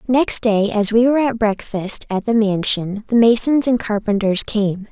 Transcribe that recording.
Next day, as we were at breakfast at the mansion, the masons and carpenters came.